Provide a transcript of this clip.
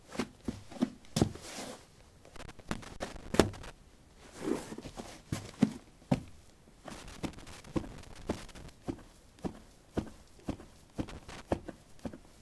(no speech)